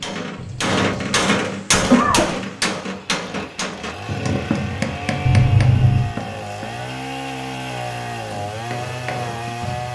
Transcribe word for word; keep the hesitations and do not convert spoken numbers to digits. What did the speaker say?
(no speech)